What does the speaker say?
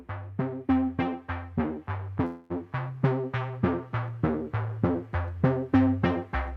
(no speech)